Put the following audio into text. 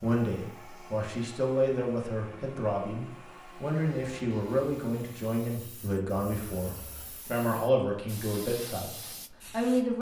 One day, while she still lay there with her head throbbing, wondering if she were really going to join him who had gone before, Farmer Oliver came to her bedside. I will need